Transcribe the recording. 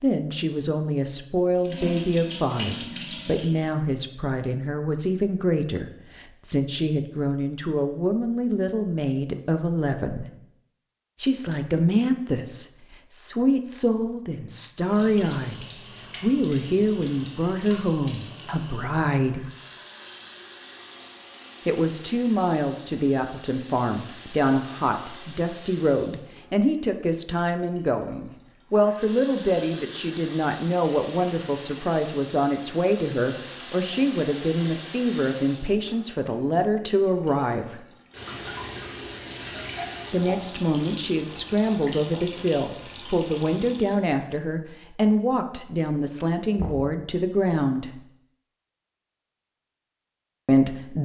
Then she was only a spoiled baby of 5, but now his pride in her was even greater, since she had grown into a womanly little maid of 11. "She's like Amanthis, sweet souled and starry eyed. We were here when you brought her home, a bride." It was 2 miles to the Appleton farm, down a hot, dusty road, and he took his time in going. Well for little Betty that she did not know what wonderful surprise was on its way to her, or she would have been in a fever of impatience for the letter to arrive. The next moment she had scrambled over the sill, pulled the window down after her, and walked down the slanting board to the ground.